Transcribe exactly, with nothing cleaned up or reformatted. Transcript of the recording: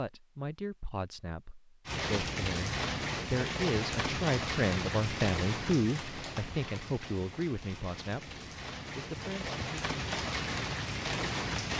But, my dear Podsnap, quoth the Fairy, there is a tried friend of our family who, I think and hope you will agree with me, Podsnap, is the friend on whom